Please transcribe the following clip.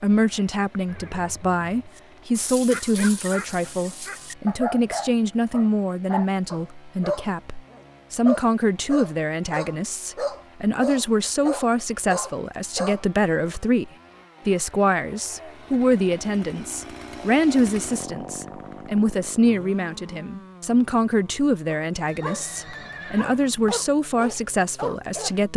a merchant happening to pass by, he sold it to him for a trifle, and took in exchange nothing more than a mantle and a cap. Some conquered 2 of their antagonists, and others were so far successful as to get the better of 3. The esquires, who were the attendants, ran to his assistance, and with a sneer remounted him. Some conquered 2 of their antagonists, and others were so far successful as to get the